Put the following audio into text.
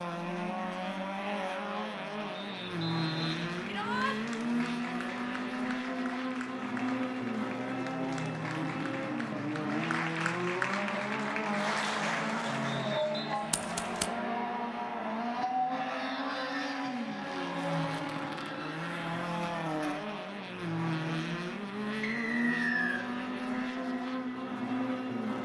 (no speech)